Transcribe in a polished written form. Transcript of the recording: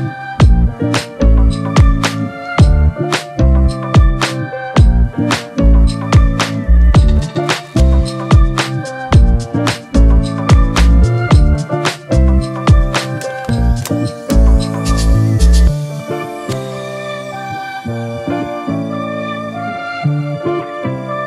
(no speech)